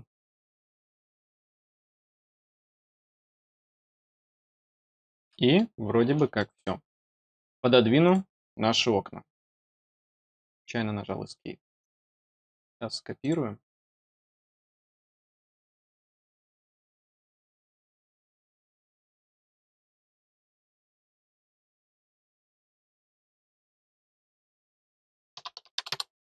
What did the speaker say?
И вроде бы как все. Пододвину наши окна. Случайно нажал Escape. Сейчас скопирую.